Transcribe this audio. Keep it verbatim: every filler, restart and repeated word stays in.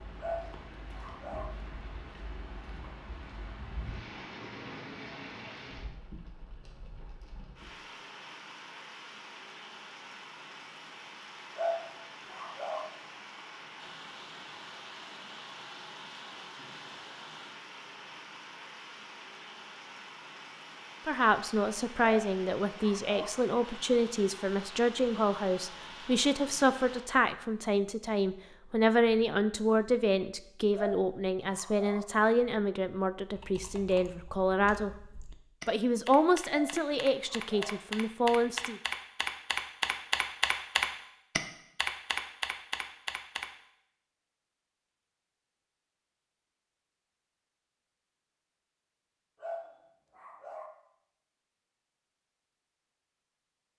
Perhaps not surprising that with these excellent opportunities for misjudging Hull House, we should have suffered attack from time to time whenever any untoward event gave an opening, as when an Italian immigrant murdered a priest in Denver, Colorado. But he was almost instantly extricated from the fallen steed.